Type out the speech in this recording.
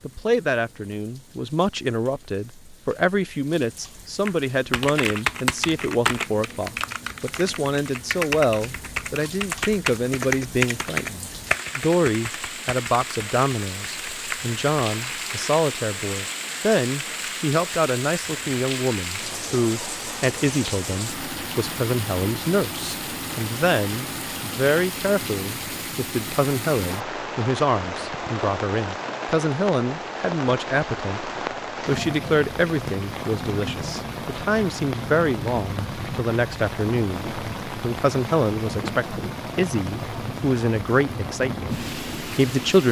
The play that afternoon was much interrupted. For every few minutes, somebody had to run in and see if it wasn't 4 o'clock. But this one ended so well that I didn't think of anybody's being frightened. Dory had a box of dominoes, and John a solitaire board. Then he helped out a nice-looking young woman who, Aunt Izzy told them, was Cousin Helen's nurse, and then, very carefully, lifted Cousin Helen in his arms and brought her in. Cousin Helen hadn't much appetite, though she declared everything was delicious. The time seemed very long till the next afternoon, when Cousin Helen was expecting. Izzy, who was in a great excitement, gave the children